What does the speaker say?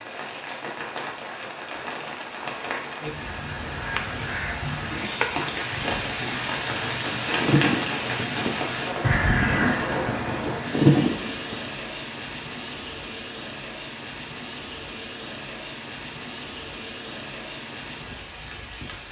(no speech)